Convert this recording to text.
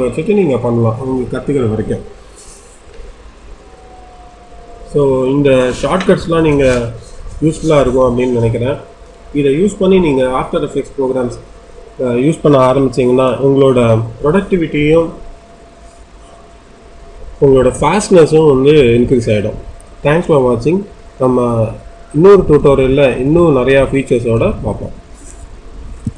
வச்சுட்டு நீங்கள் பண்ணலாம் உங்களுக்கு கற்றுக்கிற வரைக்கும். ஸோ இந்த ஷார்ட்கட்ஸ்லாம் நீங்கள் யூஸ்ஃபுல்லாக இருக்கும் அப்படின்னு நினைக்கிறேன். இதை யூஸ் பண்ணி நீங்கள் ஆஃப்டர் எஃபெக்ட்ஸ் ப்ரோக்ராம்ஸ் யூஸ் பண்ண ஆரம்பிச்சிங்கன்னா உங்களோட ப்ரொடக்டிவிட்டியும் உங்களோட ஃபாஸ்ட்னஸும் வந்து இன்க்ரீஸ் ஆகிடும். தேங்க்ஸ் ஃபார் வாட்சிங். நம்ம இன்னொரு டியூட்டோரியலில் இன்னும் நிறையா ஃபீச்சர்ஸோடு பார்ப்போம்.